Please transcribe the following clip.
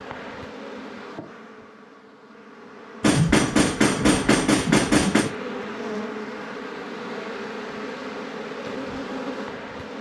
(no speech)